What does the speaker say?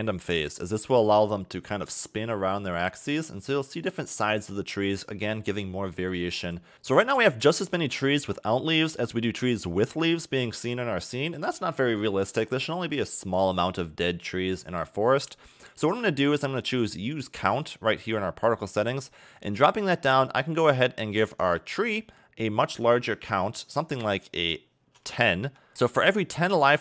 random phase, as this will allow them to kind of spin around their axes, and so you'll see different sides of the trees, again giving more variation. So right now we have just as many trees without leaves as we do trees with leaves being seen in our scene, and that's not very realistic. There should only be a small amount of dead trees in our forest. So what I'm going to do is I'm going to choose use count right here in our particle settings, and dropping that down, I can go ahead and give our tree a much larger count, something like a 10. So for every 10 alive